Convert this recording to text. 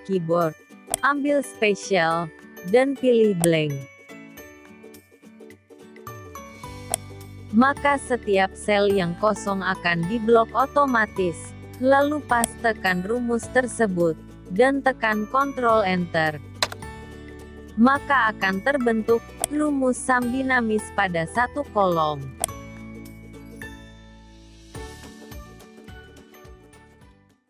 keyboard. Ambil spesial, dan pilih blank. Maka setiap sel yang kosong akan diblok otomatis. Lalu pastekan rumus tersebut, dan tekan Ctrl Enter. Maka akan terbentuk rumus sum dinamis pada satu kolom.